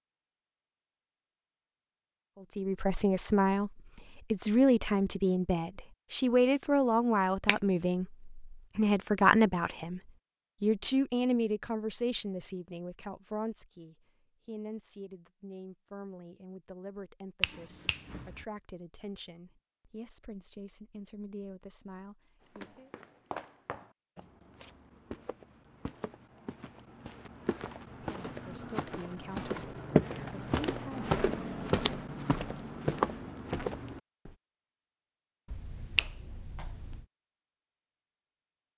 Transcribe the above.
Repressing a smile. It's really time to be in bed. She waited for a long while without moving, and had forgotten about him. Your too animated conversation this evening with Count Vronsky, he enunciated the name firmly and with deliberate emphasis, attracted attention. Yes, Prince Jason, answered Medea with a smile. Were still to be encountered.